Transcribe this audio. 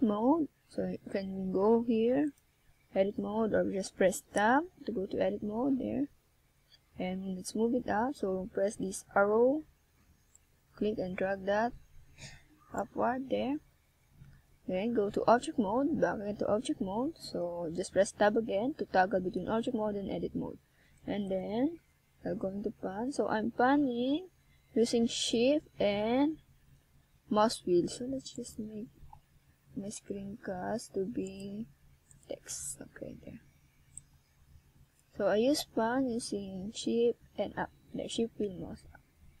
mode. So you can go here, edit mode, or just press tab to go to edit mode there. And let's move it up. So press this arrow, click and drag that upward there. Then go to object mode, back into object mode. So just press tab again to toggle between object mode and edit mode. And then I'm going to pan. So I'm panning using shift and mouse wheel. So let's just make my screencast to be text. Okay, there. So I use pan using shift and up. There, shift wheel mouse up.